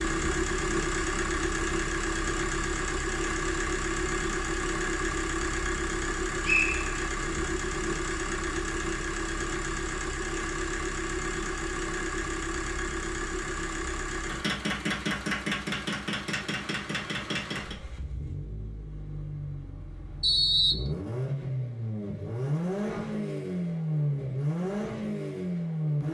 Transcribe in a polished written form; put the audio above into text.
(no speech)